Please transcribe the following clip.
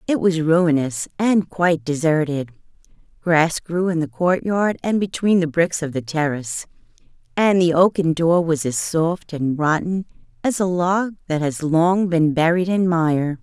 It was ruinous and quite deserted. Grass grew in the courtyard and between the bricks of the terrace, and the oaken door was as soft and rotten as a log that has long been buried in mire.